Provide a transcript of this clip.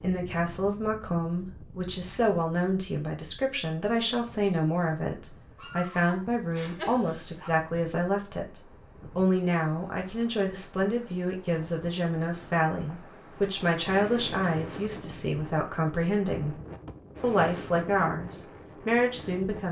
in the castle of Maucombe, which is so well known to you by description that I shall say no more of it. I found my room almost exactly as I left it, only now I can enjoy the splendid view it gives of the Gemenos Valley, which my childish eyes used to see without comprehending. A life like ours, marriage soon becomes